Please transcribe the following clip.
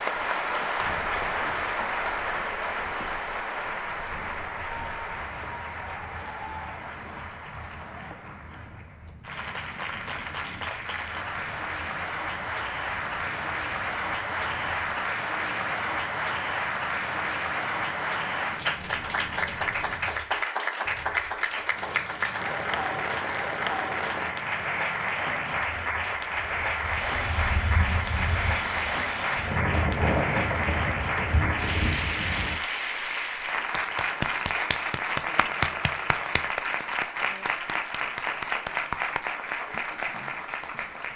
(no speech)